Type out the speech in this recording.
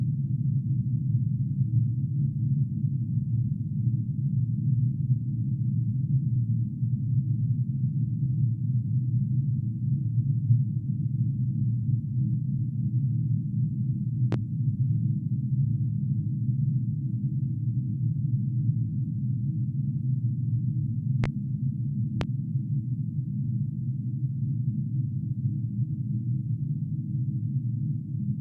(no speech)